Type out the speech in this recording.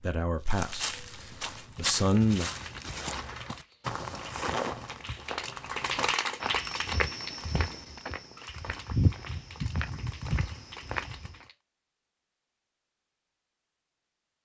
That hour passed. The sun...